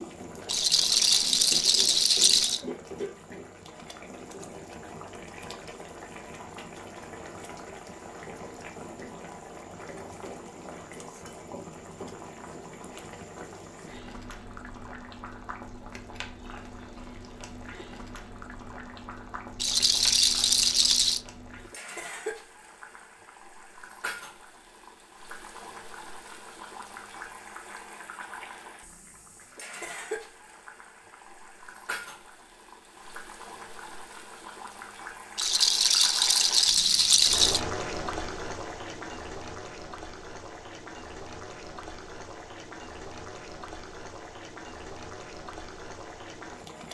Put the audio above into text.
(no speech)